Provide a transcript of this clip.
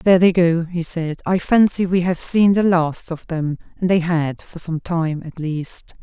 "There they go," he said. "I fancy we have seen the last of them," and they had, for some time at least.